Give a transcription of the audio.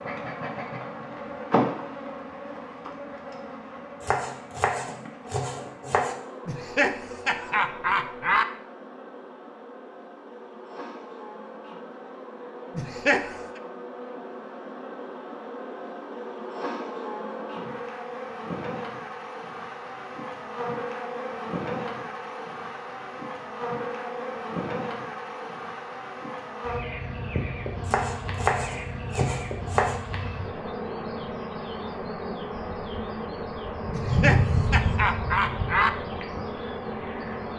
(no speech)